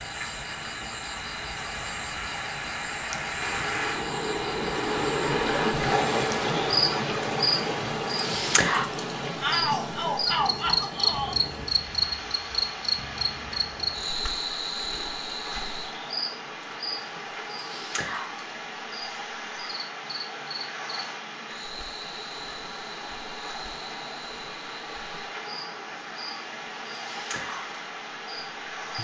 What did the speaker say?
(no speech)